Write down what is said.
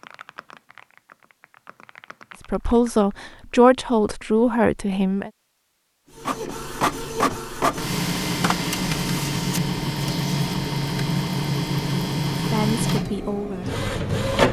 His proposal, George Holt drew her to him. Plans could be over.